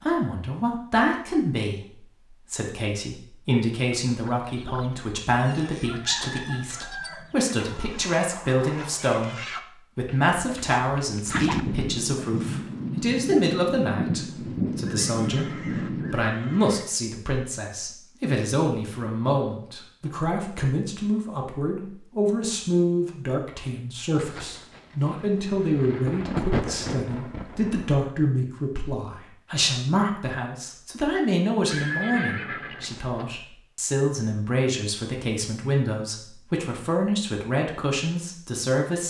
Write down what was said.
I wonder what that can be, said Katy, indicating the rocky point which bounded the beach to the east, where stood a picturesque building of stone, with massive towers and steep pitches of roof. It is the middle of the night, said the soldier, but I must see the princess, if it is only for a moment. The craft commenced to move upward over a smooth, dark tan surface. Not until they were ready to quit the study did the doctor make reply. I shall mark the house, so that I may know it in the morning, she thought. Sills and embrasures for the casement windows, which were furnished with red cushions to serve as